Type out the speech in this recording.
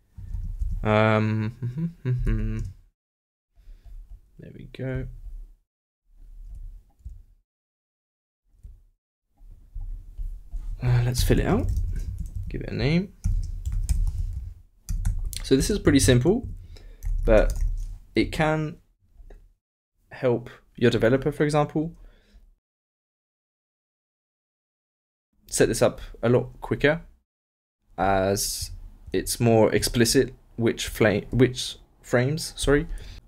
There we go. Let's fill it out, give it a name. So this is pretty simple, but it can help your developer, for example, set this up a lot quicker, as it's more explicit which frames